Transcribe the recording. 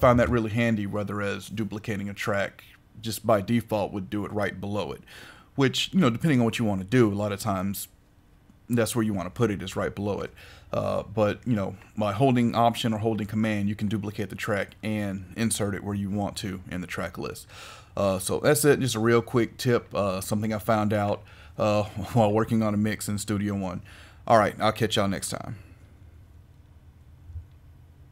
found that really handy, whether as duplicating a track just by default would do it right below it, which, you know, depending on what you want to do, a lot of times that's where you want to put it, is right below it. But, you know, by holding Option or holding Command, you can duplicate the track and insert it where you want to in the track list. So that's it, just a real quick tip, something I found out while working on a mix in Studio One. All right, I'll catch y'all next time.